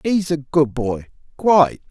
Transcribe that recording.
He's a good boy, quite.